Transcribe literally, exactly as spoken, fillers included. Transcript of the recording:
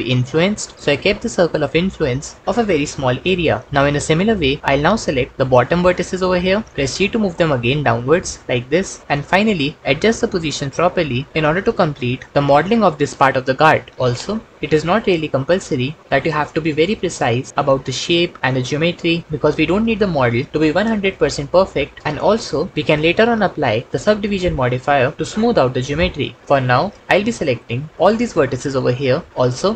influenced, so I kept the circle of influence of a very small area. Now in a similar way, I'll now select the bottom vertices over here, press G to move them again downwards like this, and finally adjust the position properly in order to complete the modeling of this part of the guard. Also, it is not really compulsory that you have to be very precise about the shape and the geometry, because we don't need the model to be one hundred percent perfect, and also we can later on apply the subdivision modifier to smooth out the geometry. For now, I'll be selecting all these vertices over here. Also,